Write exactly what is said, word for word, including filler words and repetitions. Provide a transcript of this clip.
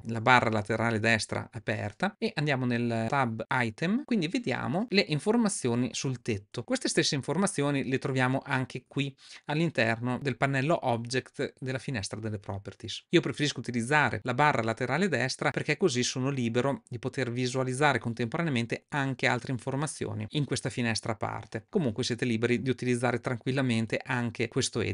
la barra laterale destra aperta e andiamo nel tab item, quindi vediamo le informazioni sul tetto. Queste stesse informazioni le troviamo anche qui all'interno del pannello object della finestra delle properties. Io preferisco utilizzare la barra laterale destra perché così sono libero di poter visualizzare contemporaneamente anche altre informazioni in questa finestra a parte. Comunque siete liberi di utilizzare tranquillamente anche questo